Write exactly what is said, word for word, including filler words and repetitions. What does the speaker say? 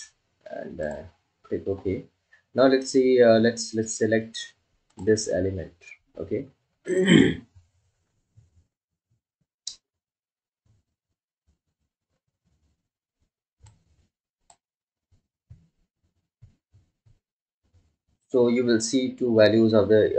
and uh, click OK. Now let's see, uh, let's let's select this element. Okay. So you will see two values of the